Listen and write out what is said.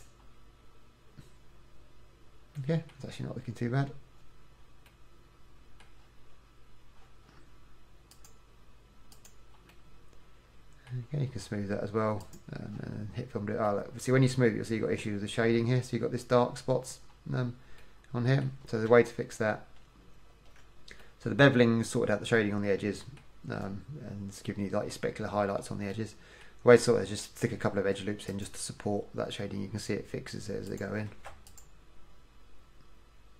Okay, it's actually not looking too bad. Okay, you can smooth that as well, and hit film. See, when you smooth, you'll see you've got issues with the shading here. So you've got this dark spots on here. So the way to fix that. So the beveling sorted out the shading on the edges, and it's giving you like your specular highlights on the edges. The way to sort it is just stick a couple of edge loops in just to support that shading. You can see it fixes it as they go in.